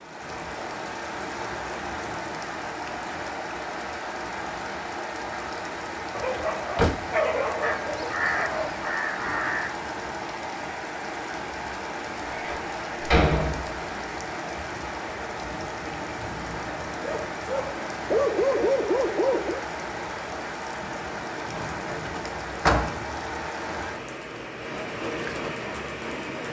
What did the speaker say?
(no speech)